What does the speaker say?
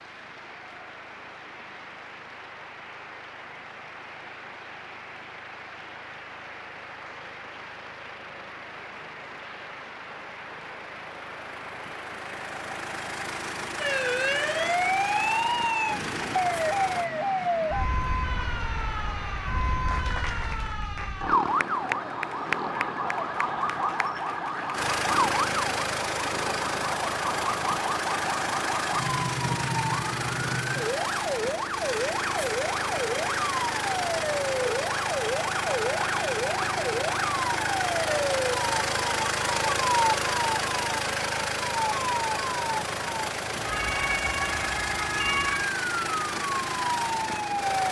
(no speech)